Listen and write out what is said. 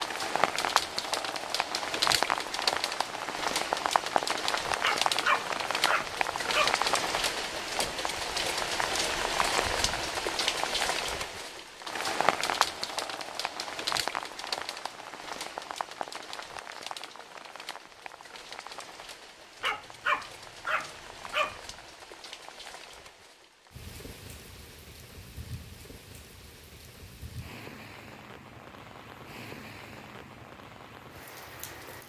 (no speech)